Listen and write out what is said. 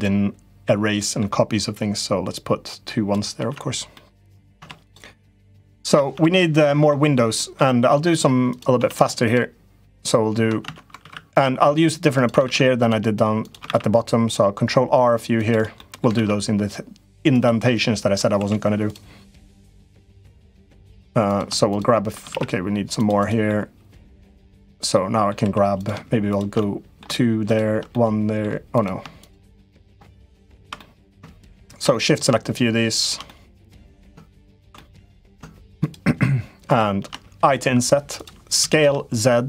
in arrays and copies of things, so let's put 2 ones there, of course. So we need more windows, and I'll do some a little bit faster here. So we'll do, and I'll use a different approach here than I did down at the bottom. So I'll Control R a few here. We'll do those in the indentations that I said I wasn't going to do. So we'll grab okay, we need some more here. So now I can grab, maybe I'll go 2 there, 1 there. Oh no. So shift select a few of these. And I to inset, scale Z